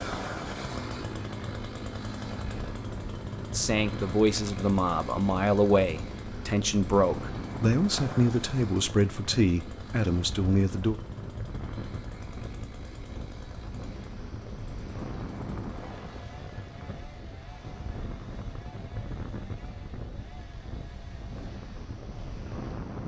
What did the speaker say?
Sank the voices of the mob a mile away. Tension broke. They all sat near the table spread for tea, Adam still near the door.